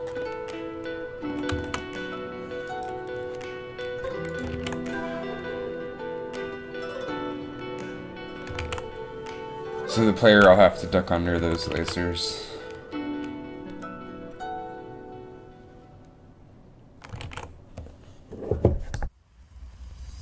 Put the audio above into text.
So the player will have to duck under those lasers.